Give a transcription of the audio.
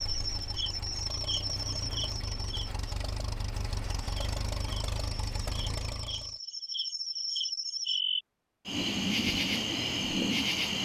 (no speech)